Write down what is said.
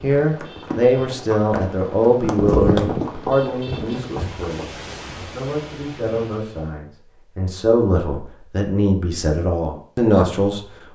Here they were still at their old bewildering, hardly useless work. So much to be said on both sides, and so little that need be said at all. The nostrils